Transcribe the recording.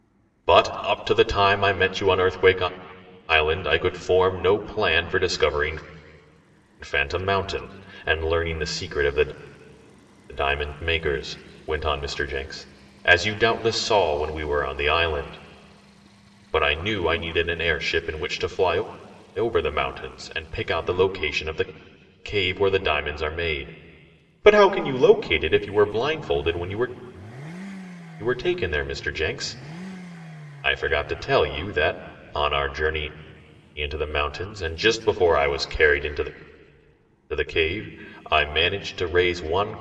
But up to the time I met you on Earthquake Island, I could form no plan for discovering Phantom Mountain and learning the secret of the Diamond Makers," went on Mr. Jenks, "as you doubtless saw when we were on the island. But I knew I needed an airship in which to fly over the mountains and pick out the location of the cave where the diamonds are made." "But how can you locate it if you were blindfolded when you were taken there, Mr. Jenks? I forgot to tell you that on our journey into the mountains, and just before I was carried into the cave, I managed to raise one